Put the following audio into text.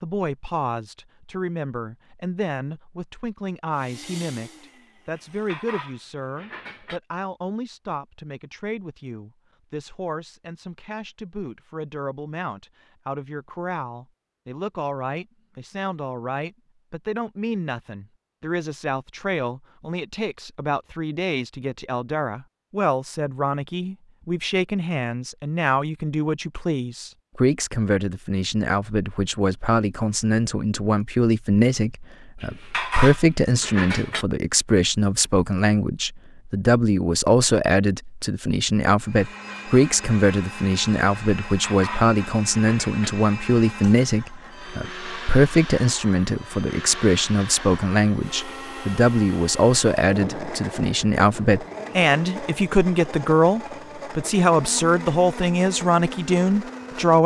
The boy paused to remember, and then, with twinkling eyes, he mimicked, "That's very good of you, sir, but I'll only stop to make a trade with you, this horse and some cash to boot for a durable mount out of your corral. They look all right, they sound all right, but they don't mean nothin'. There is a south trail, only it takes about 3 days to get to Eldera." "Well," said Ronicky, "we've shaken hands, and now you can do what you please." Greeks converted the Phoenician alphabet, which was partly consonantal, into one purely phonetic, a perfect instrument for the expression of spoken language. The W was also added to the Phoenician alphabet. Greeks converted the Phoenician alphabet, which was partly consonantal, into one purely phonetic, a perfect instrument for the expression of spoken language. The W was also added to the Phoenician alphabet. "And if you couldn't get the girl? But see how absurd the whole thing is, Ronicky Doon? Draw